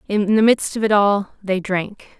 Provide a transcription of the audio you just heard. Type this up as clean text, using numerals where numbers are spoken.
In the midst of it all, they drank.